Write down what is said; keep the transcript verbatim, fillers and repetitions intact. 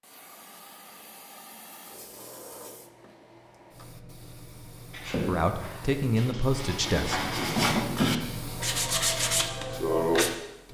Route, taking in the postage desk.